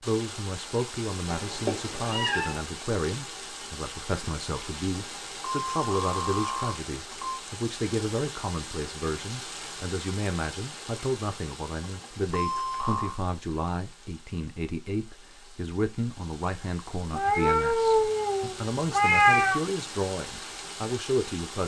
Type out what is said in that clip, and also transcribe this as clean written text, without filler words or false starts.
Those whom I spoke to on the matter seemed surprised that an antiquarian, as I professed myself to be, should trouble about a village tragedy, of which they gave a very commonplace version, and as you may imagine, I told nothing of what I knew. The date, 25 July 1888, is written on the right-hand corner of the MS. And amongst them I found a curious drawing. I will show it to you presently.